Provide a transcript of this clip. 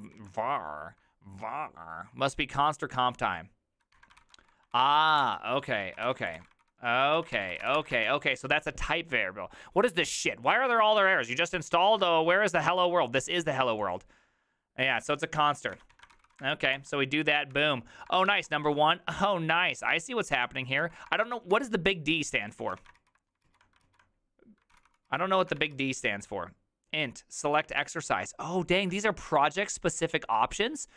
var must be const or comp time. Ah, okay. So that's a type variable. What is this shit? Why are there all their errors? You just installed, where is the hello world? This is the hello world. Yeah, so it's a constant. Okay, so we do that, boom. Oh, nice, number 1. Oh, nice. I see what's happening here. I don't know, what does the big D stand for? I don't know what the big D stands for. Int, select exercise. Oh, dang, these are project-specific options?